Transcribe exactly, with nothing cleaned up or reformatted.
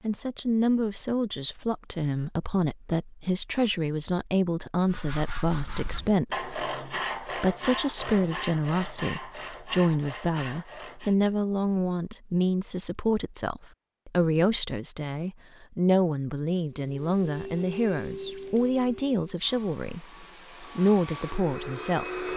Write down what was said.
and such a number of soldiers flocked to him upon it that his treasury was not able to answer that vast expense. But such a spirit of generosity, joined with valor, can never long want means to support itself. In Ariosto's day, no one believed any longer in the heroes or the ideals of chivalry, nor did the poet himself.